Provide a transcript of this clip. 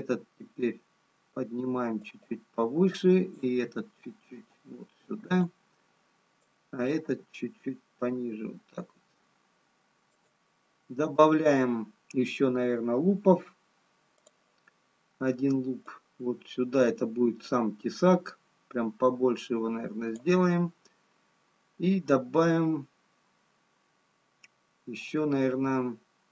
Этот теперь поднимаем чуть-чуть повыше, и этот чуть-чуть вот сюда, а этот чуть-чуть пониже, вот так вот. Добавляем еще, наверное, лупов. Один луп вот сюда, это будет сам тесак, прям побольше его, наверное, сделаем. И добавим еще, наверное,